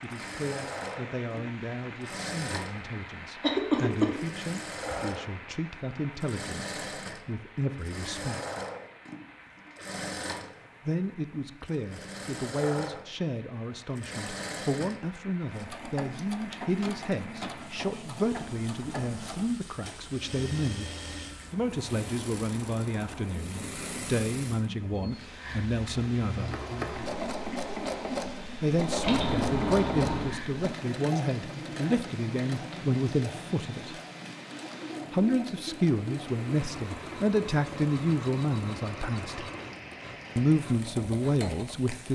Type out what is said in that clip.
It is clear that they are endowed with single intelligence, and in future we shall treat that intelligence with every respect. Then it was clear that the whales shared our astonishment, for one after another their huge, hideous heads shot vertically into the air through the cracks which they had made. The motor sledges were running by the afternoon, Day managing one and Nelson the other. They then swooped down with great impetus directly at one head and lifted again when within a foot of it. Hundreds of skuas were nesting and attacked in the usual manner as I passed. The movements of the whales with